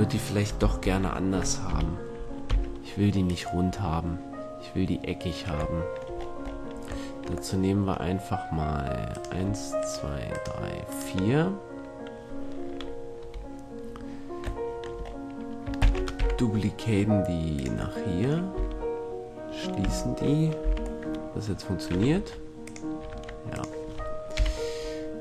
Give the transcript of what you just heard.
Ich würde die vielleicht doch gerne anders haben. Ich will die nicht rund haben. Ich will die eckig haben. Dazu nehmen wir einfach mal 1, 2, 3, 4. Duplicaten die nach hier. Schließen die. Das jetzt funktioniert. Ja.